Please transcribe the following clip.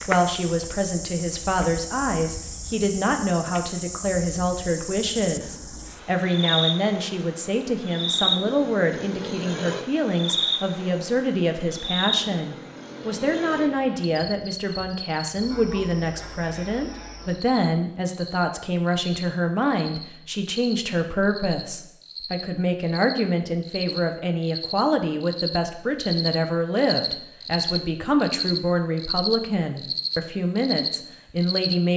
While she was present to his father's eyes, he did not know how to declare his altered wishes. Every now and then she would say to him some little word indicating her feelings of the absurdity of his passion. Was there not an idea that Mr. Boncassen would be the next president? But then, as the thoughts came rushing to her mind, she changed her purpose. "I could make an argument in favour of any equality with the best Briton that ever lived, as would become a true born Republican." For a few minutes, in Lady Mabel